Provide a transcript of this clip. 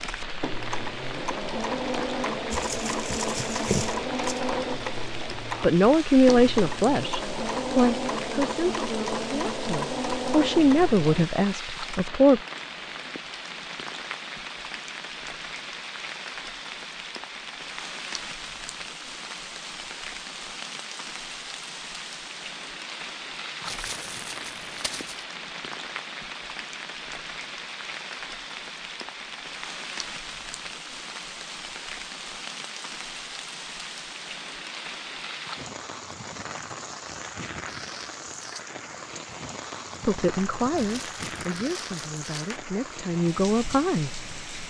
But no accumulation of flesh. Why, her sympathy was natural, or she never would have asked a poor... to inquire, and hear something about it next time you go up high.